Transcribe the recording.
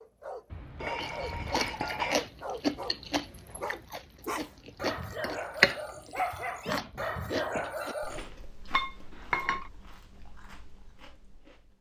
(no speech)